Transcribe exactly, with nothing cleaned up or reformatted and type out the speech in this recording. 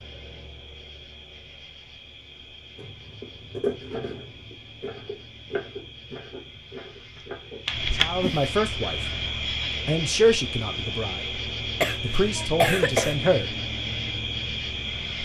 Child of my first wife. I am sure she cannot be the bride. The priest told him to send her.